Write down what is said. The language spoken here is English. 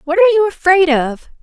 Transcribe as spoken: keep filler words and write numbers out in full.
What are you afraid of?